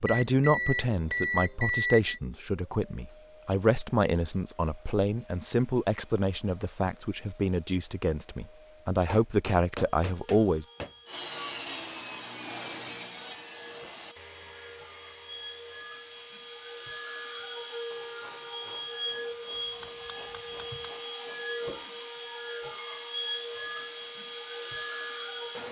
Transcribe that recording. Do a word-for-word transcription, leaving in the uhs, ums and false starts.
But I do not pretend that my protestations should acquit me. I rest my innocence on a plain and simple explanation of the facts which have been adduced against me, and I hope the character I have always